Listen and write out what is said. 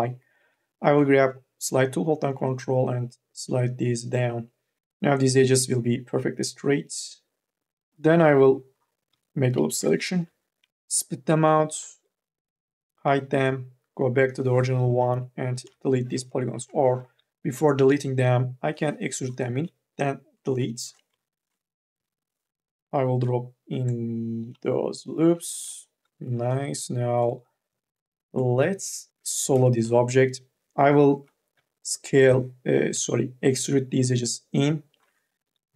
I will grab slide tool, hold down Control, and slide these down. Now these edges will be perfectly straight. Then I will make a loop selection, split them out, hide them, go back to the original one, and delete these polygons. Or before deleting them, I can extrude them in, then delete. I will drop in those loops. Nice. Now let's solo this object. I will extrude these edges in.